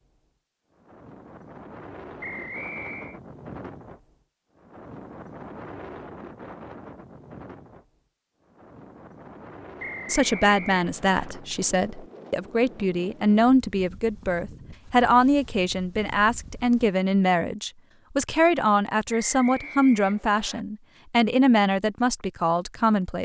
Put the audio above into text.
Such a bad man as that, she said, of great beauty and known to be of good birth, had on the occasion been asked and given in marriage, was carried on after a somewhat humdrum fashion, and in a manner that must be called commonplace.